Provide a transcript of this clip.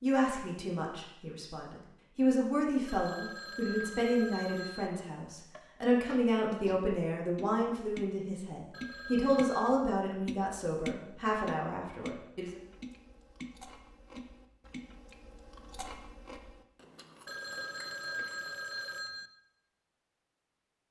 "You ask me too much," he responded. He was a worthy fellow who had been spending the night at a friend's house, and on coming out into the open air, the wine flew into his head. He told us all about it when he got sober, half an hour afterward.